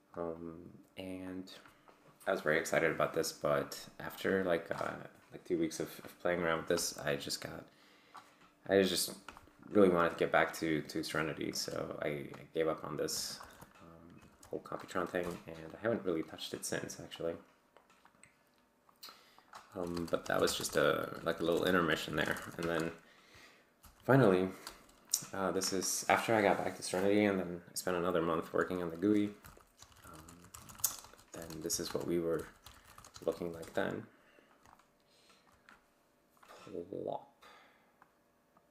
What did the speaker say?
And I was very excited about this, but after like 2 weeks of playing around with this, I just really wanted to get back to Serenity, so I gave up on this whole Computron thing, and I haven't really touched it since, actually. But that was just like a little intermission there, and then finally, this is after I got back to Serenity, and then I spent another month working on the GUI. Then this is what we were looking like then. Plop.